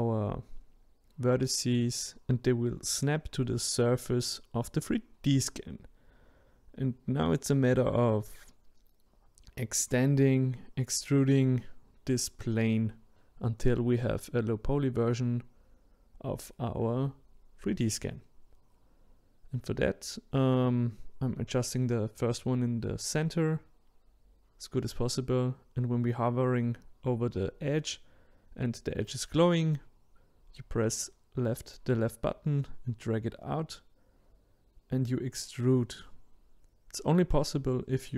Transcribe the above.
our vertices, and they will snap to the surface of the 3D scan. And now it's a matter of extending, extruding this plane until we have a low poly version of our 3D scan. And for that, I'm adjusting the first one in the center as good as possible. And when we're hovering over the edge and the edge is glowing, you press the left button and drag it out, and you extrude. It's only possible if you